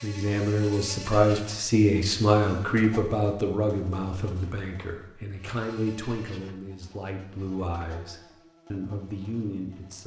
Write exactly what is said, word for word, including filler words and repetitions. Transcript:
The examiner was surprised to see a smile creep about the rugged mouth of the banker, and a kindly twinkle in his light blue eyes, and of the union itself.